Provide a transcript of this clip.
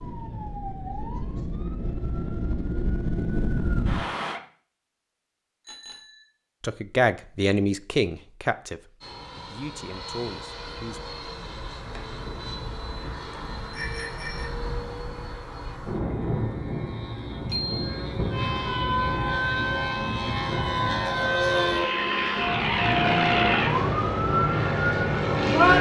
Took a gag, the enemy's king, captive. Beauty and tallness. Who's...